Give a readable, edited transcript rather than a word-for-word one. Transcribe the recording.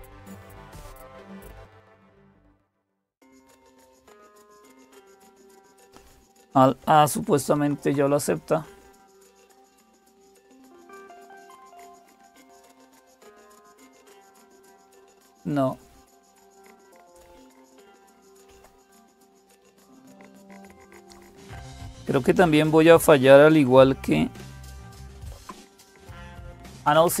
Supuestamente ya lo acepta. No. Creo que también voy a fallar al igual que... Ah, no, sí.